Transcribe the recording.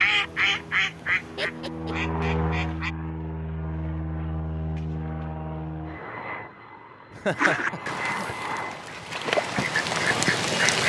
(no speech)